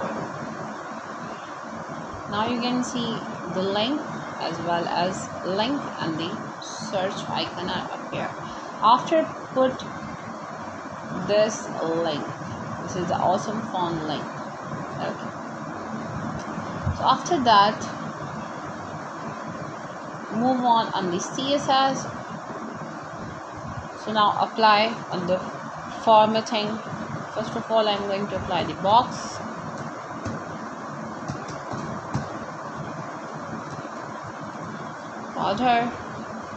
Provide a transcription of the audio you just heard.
Now you can see the link as well as link and the search icon appear. After put this link, this is the awesome phone link. Okay, so after that move on the CSS. So now apply on the formatting. First of all, I'm going to apply the box. Border.